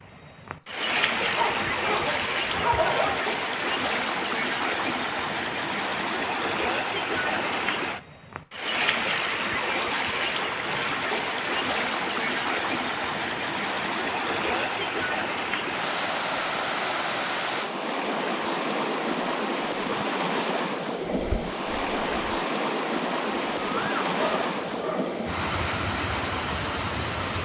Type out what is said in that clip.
(no speech)